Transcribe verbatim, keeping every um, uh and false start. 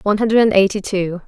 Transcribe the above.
one hundred eighty-two